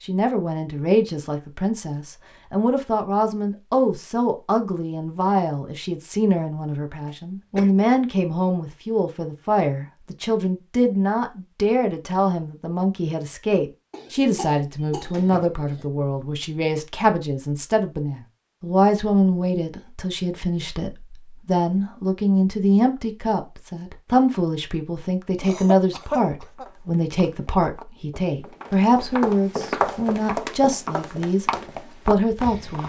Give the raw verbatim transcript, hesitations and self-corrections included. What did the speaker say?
She never went into rages like the princess, and would have thought Rosamond oh so ugly and vile if she had seen her in one of her passions. When the man came home with fuel for the fire, the children did not dare to tell him that the monkey had escaped. She decided to move to another part of the world, where she raised cabbages instead of bananas. The wise woman waited till she had finished it. Then, looking into the empty cup, said, "Some foolish people think they take another's part, when they take the part he takes." Perhaps her words were not just like these, but her thoughts were.